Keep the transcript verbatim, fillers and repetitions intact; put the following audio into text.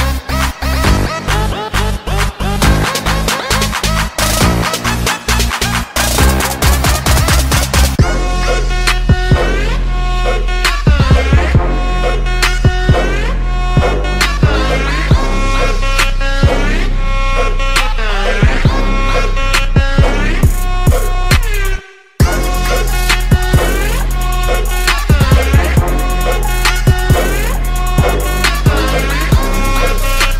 (no speech)